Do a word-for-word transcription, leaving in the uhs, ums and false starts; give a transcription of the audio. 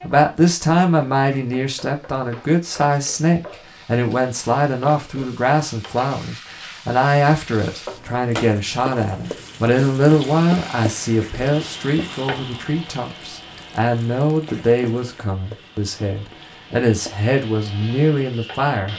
About this time I mighty near stepped on a good-sized snake, and it went sliding off through the grass and flowers, and I after it, trying to get a shot at it. But in a little while I see a pale streak over the tree tops, and knowed the day was coming. His head, and his head was nearly in the fire.